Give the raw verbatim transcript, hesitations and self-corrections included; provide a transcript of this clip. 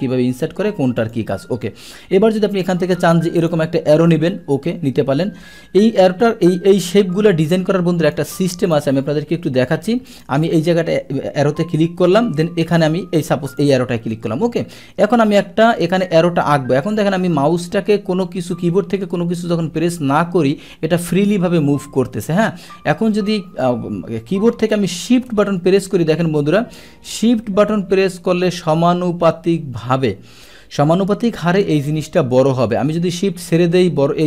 কীভাবে ইনসার্ট করে কোনটার কী কাজ। ওকে, এবার যদি আপনি এখান থেকে চান যে এরকম একটা অ্যারো নেবেন, ওকে নিতে পারলেন। এই অ্যারোটার এই এই শেপগুলো ডিজাইন করার বন্ধুরা একটা সিস্টেম আছে, আমি আপনাদেরকে একটু দেখাচ্ছি। আমি এই জায়গাটা অ্যারোতে ক্লিক করলাম, দেন এখানে আমি এই সাপোজ এই অ্যারোটায় ক্লিক করলাম। ওকে, এখন আমি একটা এখানে অ্যারোটা আঁকবো। এখন দেখেন আমি মাউসটাকে কোনো কিছু কিবোর্ড থেকে কোনো কিছু যখন প্রেস না করি এটা ফ্রিলিভাবে মুভ করতেছে। হ্যাঁ, এখন যদি কিবোর্ড থেকে আমি শিফট বাটন প্রেস করি, দেখেন বন্ধুরা শিফট বাটন প্রেস করলে সমানুপাতিকভাবে সমানুপাতিক হারে এই জিনিসটা বড় হবে। আমি যদি শিফট ছেড়ে দেই বড়